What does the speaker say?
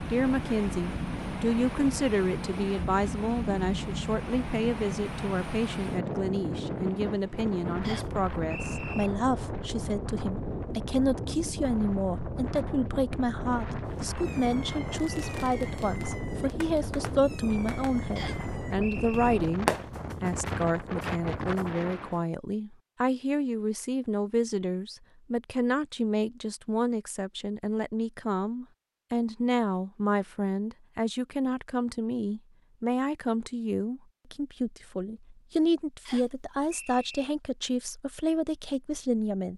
Dear Mackenzie, do you consider it to be advisable that I should shortly pay a visit to our patient at Gleneesh and give an opinion on his progress? My love, she said to him, I cannot kiss you anymore, and that will break my heart. This good man shall choose his bride at once, for he has restored to me my own health. And the writing? Asked Garth mechanically and very quietly. I hear you receive no visitors, but cannot you make just one exception and let me come? And now, my friend, as you cannot come to me, may I come to you? Looking beautifully. You needn't fear that I'll starch the handkerchiefs or flavor the cake with lineament.